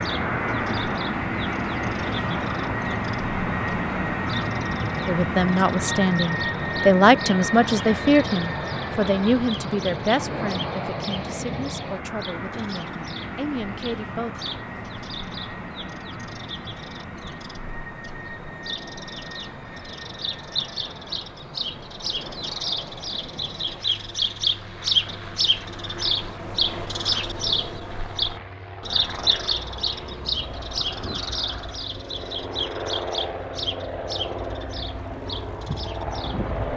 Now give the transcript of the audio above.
But with them notwithstanding, they liked him as much as they feared him, for they knew him to be their best friend if it came to sickness or trouble with any of them. Amy and Katy both.